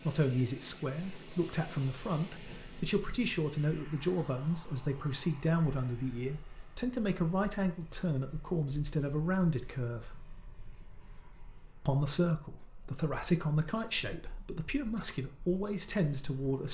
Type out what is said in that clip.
Not only is it square, looked at from the front, but you're pretty sure to note that the jawbones, as they proceed downward under the ear, tend to make a right-angled turn at the corners instead of a rounded curve. On the circle, the thoracic on the kite shape, but the pure muscular always tends toward a